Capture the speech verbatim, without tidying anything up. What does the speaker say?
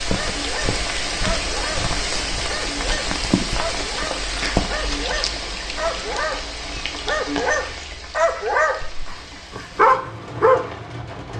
(no speech)